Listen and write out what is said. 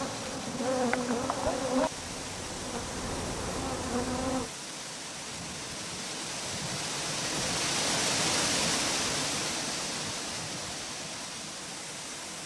(no speech)